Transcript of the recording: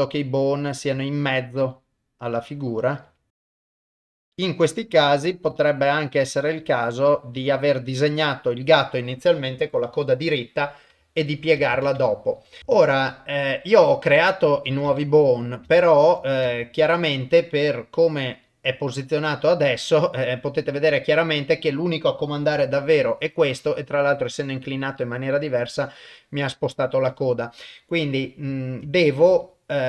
che i bone siano in mezzo alla figura. In questi casi potrebbe anche essere il caso di aver disegnato il gatto inizialmente con la coda diritta e di piegarla dopo. Ora io ho creato i nuovi bone, però chiaramente per come è posizionato adesso potete vedere chiaramente che l'unico a comandare davvero è questo, e tra l'altro essendo inclinato in maniera diversa mi ha spostato la coda, quindi devo